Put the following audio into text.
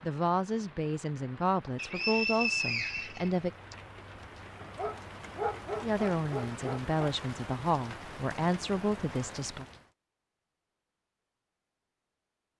The vases, basins, and goblets were gold also, and of it. The other ornaments and embellishments of the hall were answerable to this display.